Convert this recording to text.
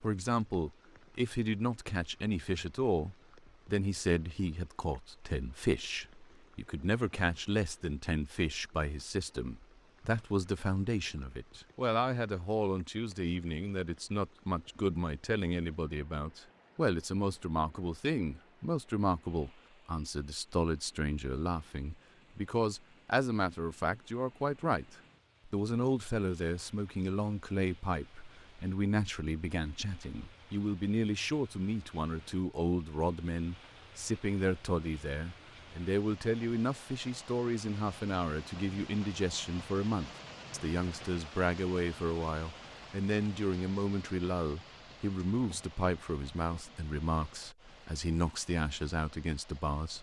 For example, if he did not catch any fish at all, then he said he had caught 10 fish. You could never catch less than 10 fish by his system. That was the foundation of it. Well, I had a haul on Tuesday evening that it's not much good my telling anybody about. Well, it's a most remarkable thing. Most remarkable, answered the stolid stranger, laughing, because, as a matter of fact, you are quite right. There was an old fellow there smoking a long clay pipe, and we naturally began chatting. You will be nearly sure to meet 1 or 2 old rodmen sipping their toddy there, and they will tell you enough fishy stories in half an hour to give you indigestion for a month. The youngsters brag away for a while, and then during a momentary lull, he removes the pipe from his mouth and remarks, as he knocks the ashes out against the bars,